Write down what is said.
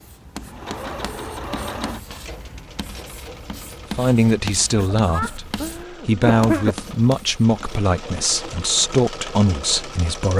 Finding that he still laughed, he bowed with much mock politeness and stalked onwards in his borrowed